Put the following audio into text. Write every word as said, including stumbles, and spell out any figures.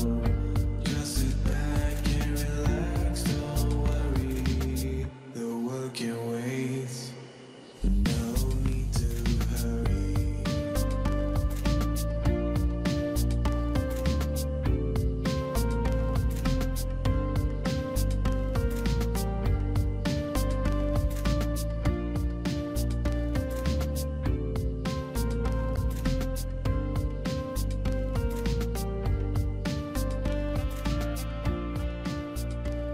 Just sit back and relax, don't worry, the world can wait. No need to hurry.